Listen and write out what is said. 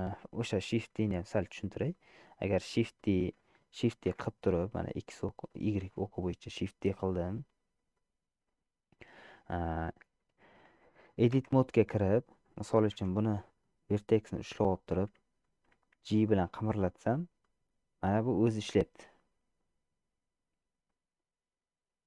o'sha shiftni ham sal tushuntiray. Agar shiftni qilib turib, mana y o'qi bo'yicha shiftni qildim. Edit modga kirib, misol uchun buni vertexni ushlab olib turib, G bilan qimirlatsam, mana bu o'zi ishlayapti.